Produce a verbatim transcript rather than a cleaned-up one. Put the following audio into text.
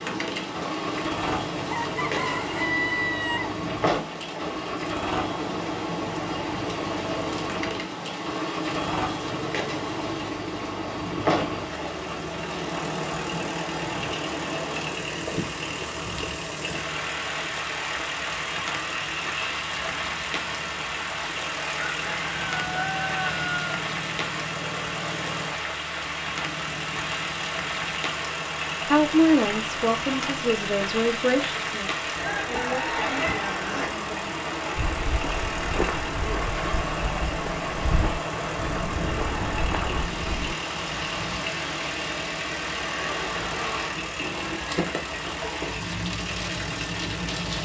Health My Links welcomes its visitors very graciously and most enthusiastically.